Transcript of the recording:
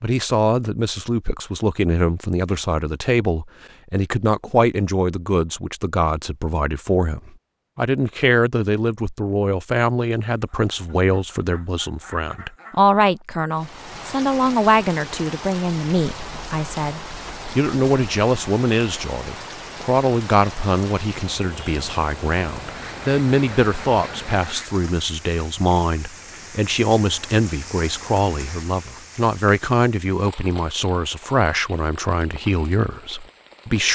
But he saw that Mrs. Lupex was looking at him from the other side of the table, and he could not quite enjoy the goods which the gods had provided for him. I didn't care that they lived with the royal family and had the Prince of Wales for their bosom friend. "All right, Colonel. Send along a wagon or two to bring in the meat," I said. "You don't know what a jealous woman is, Geordie." Cradle had got upon what he considered to be his high ground. Then many bitter thoughts passed through Mrs. Dale's mind, and she almost envied Grace Crawley, her lover. "Not very kind of you opening my sores afresh when I'm trying to heal yours. Be sure